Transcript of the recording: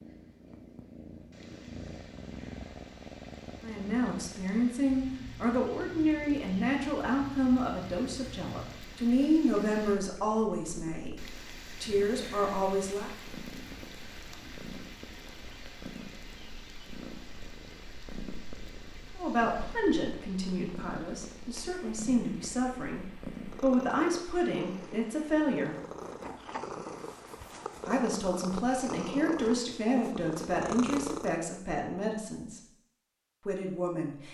I am now experiencing are the ordinary and natural outcome of a dose of Jello. To me, November is always May. Tears are always laughter. How about pungent, continued Pybus, who certainly seemed to be suffering, but with the ice pudding, it's a failure. Pybus told some pleasant and characteristic anecdotes about injurious effects of patent medicines. Witted woman,